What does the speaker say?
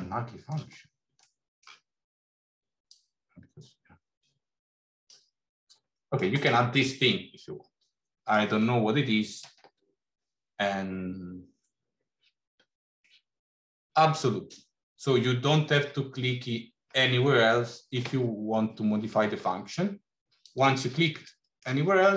an ugly function. Okay, you can add this thing if you want. I don't know what it is. And absolutely. So you don't have to click it anywhere else if you want to modify the function. Once you click anywhere else,